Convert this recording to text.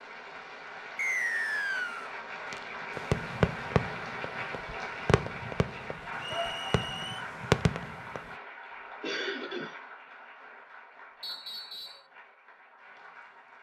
(no speech)